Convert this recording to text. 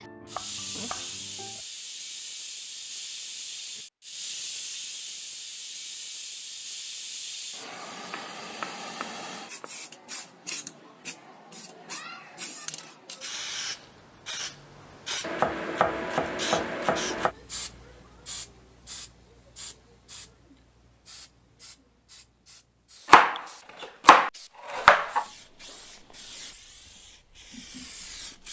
(no speech)